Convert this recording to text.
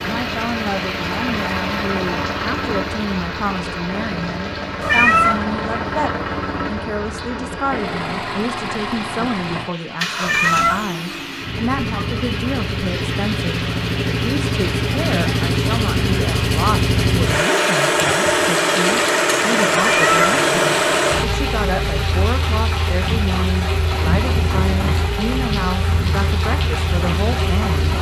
When I fell in love with a young man who, after obtaining my promise to marry him, found someone he loved better, and carelessly discarded me. I used to take him sewing before the accident to my eyes, and that helped a good deal to pay expenses. Please take care, I shall not be at a loss for the admission, said she, even after the direction. But she got up at 4 o'clock every morning, lighted the fire, cleaned the house, and got the breakfast for the whole family.